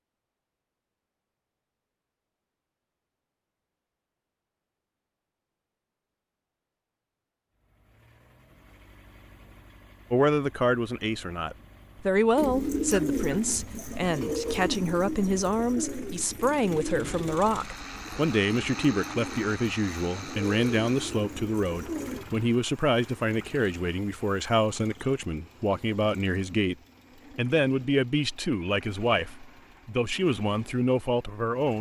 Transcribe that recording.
Or whether the card was an ace or not. "Very well," said the prince, and, catching her up in his arms, he sprang with her from the rock. One day, Mr. T-Birk left the earth as usual and ran down the slope to the road, when he was surprised to find a carriage waiting before his house and a coachman walking about near his gate. And then would be a beast too, like his wife, though she was one through no fault of her own,